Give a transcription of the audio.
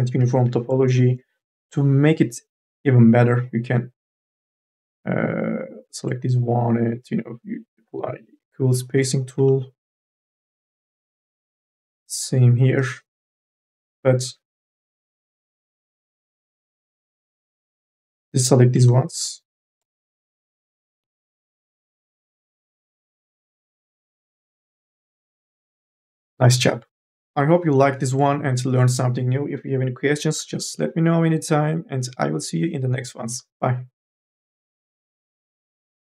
uniform topology. To make it even better, you can select this one, and you apply equal spacing tool. Same here, but just select these ones. Nice job. I hope you liked this one and learned something new. If you have any questions, just let me know anytime, and I will see you in the next ones. Bye.